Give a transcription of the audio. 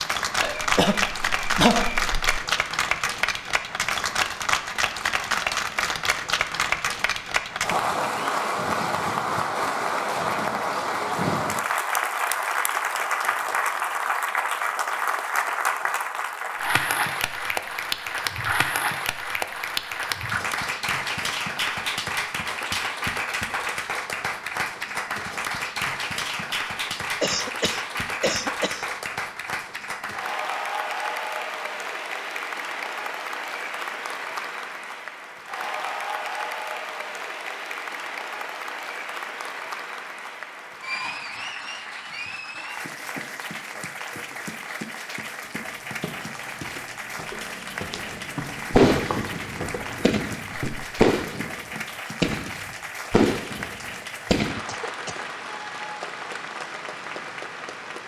(no speech)